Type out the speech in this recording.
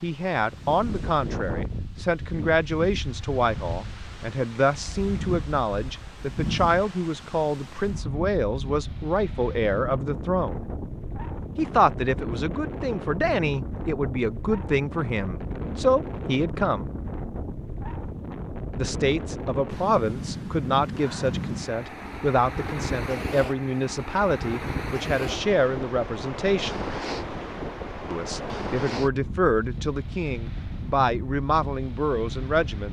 He had, on the contrary, sent congratulations to Whitehall, and had thus seemed to acknowledge that the child who was called Prince of Wales was rightful heir of the throne. He thought that if it was a good thing for Danny, it would be a good thing for him. So he had come. The states of a province could not give such consent without the consent of every municipality which had a share in the representation. If it were deferred till the king, by remodeling boroughs and regiments,